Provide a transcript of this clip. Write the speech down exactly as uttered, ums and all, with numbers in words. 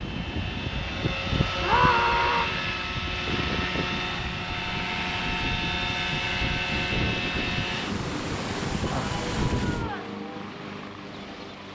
(no speech)